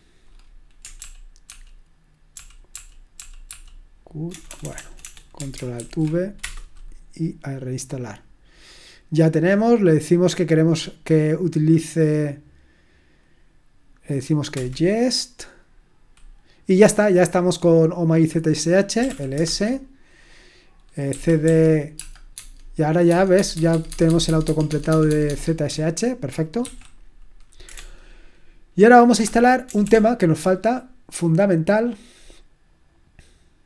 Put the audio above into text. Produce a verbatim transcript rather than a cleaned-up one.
Bueno, control alt V y a reinstalar. Ya tenemos, le decimos que queremos que utilice, le decimos que jest, y ya está, ya estamos con O M A I Z S H, L S, eh, C D, y ahora ya ves, ya tenemos el autocompletado de Z S H, perfecto. Y ahora vamos a instalar un tema que nos falta, fundamental,